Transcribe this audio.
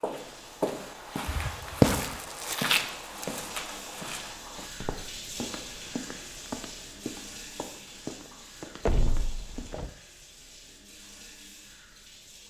(no speech)